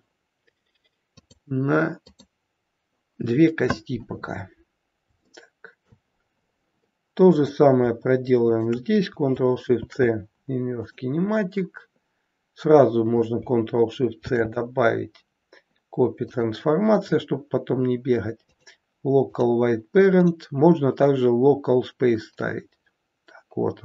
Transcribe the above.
на 2 кости пока. Так. То же самое проделаем здесь. Ctrl-Shift-C, Inverse Kinematic. Сразу можно Ctrl-Shift-C добавить Copy трансформация, чтобы потом не бегать. Local White Parent. Можно также Local Space ставить. Так, вот.